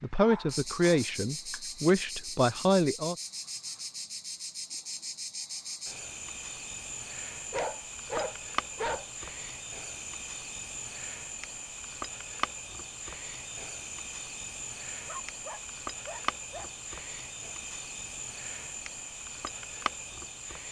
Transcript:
the poet of the creation, wished by highly